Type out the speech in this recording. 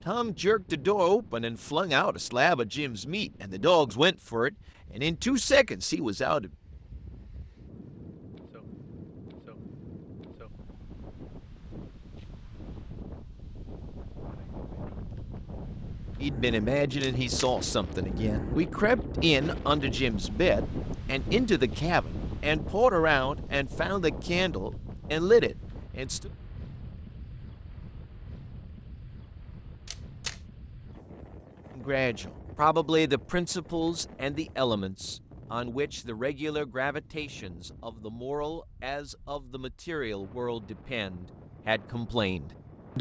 Tom jerked the door open and flung out a slab of Jim's meat, and the dogs went for it, and in 2 seconds he was out of. He'd been imagining he saw something again. We crept in under Jim's bed and into the cabin and pawed around and found the candle and lit it and stood. Gradual. Probably the principles and the elements on which the regular gravitations of the moral as of the material world depend had complained.